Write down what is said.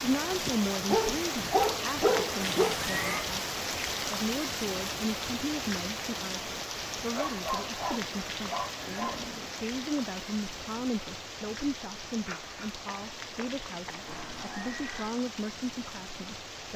Not until more than 3 weeks after St. George's that Lord George and his company of knights and archers were ready for the expedition to France, gazing about him with calm interest at open shops and booths and tall, gabled houses, at the busy throng of merchants and craftsmen